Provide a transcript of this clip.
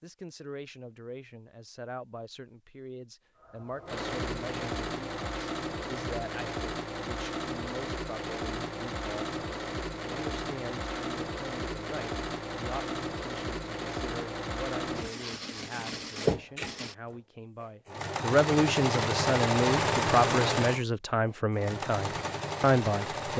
This consideration of duration, as set out by certain periods and marked by certain measures, is that I think which most properly we call to understand time determined right. We ought potentially to consider what idea it is we have of duration and how we came by it. The revolutions of the sun and moon, the properest measures of time for mankind. Time by